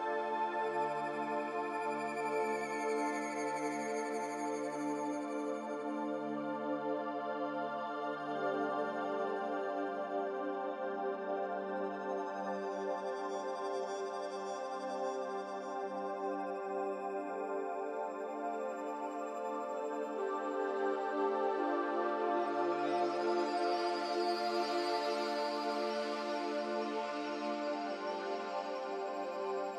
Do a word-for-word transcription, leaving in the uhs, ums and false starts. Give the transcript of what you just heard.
(no speech)